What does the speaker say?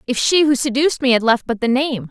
if she who seduced me had left but the name.